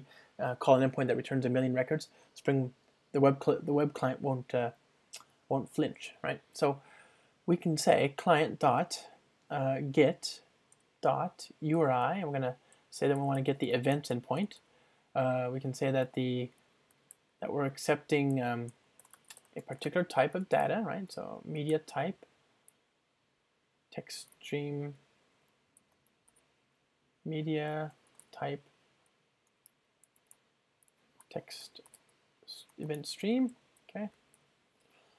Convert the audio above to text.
call an endpoint that returns 1 million records, Spring, the web client won't flinch, right? So we can say client dot get dot URI, and we're going to say that we want to get the events endpoint. We can say that we're accepting a particular type of data, right? So media type, text stream, media type, text event stream, okay?